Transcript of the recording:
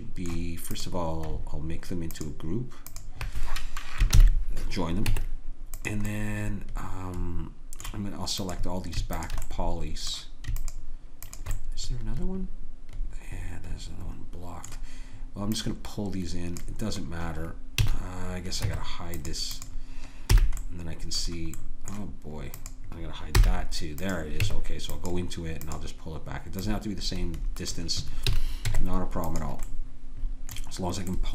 be, first of all, I'll make them into a group, join them, and then I'll select all these back polys. Is there another one? Yeah, there's another one blocked. Well, I'm just going to pull these in. It doesn't matter. I guess I got to hide this, and then I can see. Oh boy, I'm going to hide that too. There it is. Okay, so I'll go into it and I'll just pull it back. It doesn't have to be the same distance. Not a problem at all. As long as I can